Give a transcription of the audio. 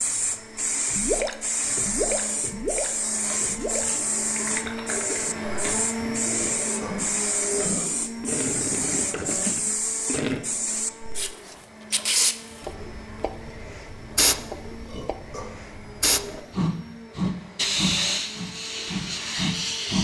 (no speech)